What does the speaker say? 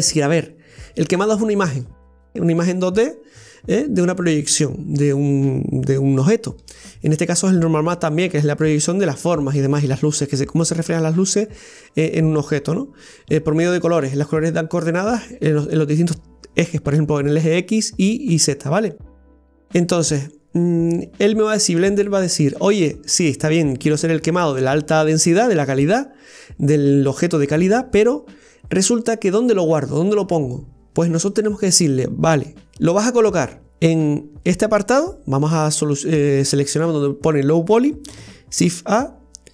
decir, a ver, el quemado es una imagen 2D de una proyección de un objeto. En este caso es el normal map también, que es la proyección de las formas y demás, y las luces, cómo se reflejan las luces en un objeto, ¿no? Por medio de colores. Los colores dan coordenadas en los distintos ejes, por ejemplo, en el eje X, Y y Z, ¿vale? Entonces, él me va a decir, Blender va a decir, oye, sí, está bien, quiero hacer el quemado de la alta densidad, de la calidad, del objeto de calidad, pero resulta que ¿dónde lo guardo? ¿Dónde lo pongo? Pues nosotros tenemos que decirle, vale, lo vas a colocar en este apartado, vamos a seleccionar donde pone Low Poly, Shift A,